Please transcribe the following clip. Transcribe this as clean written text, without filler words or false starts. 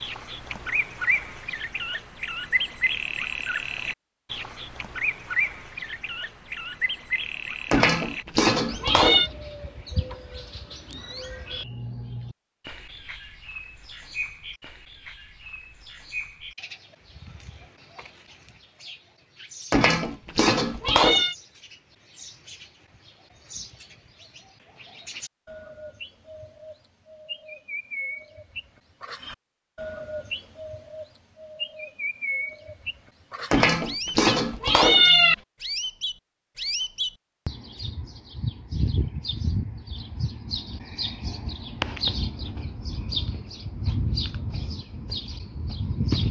(no speech)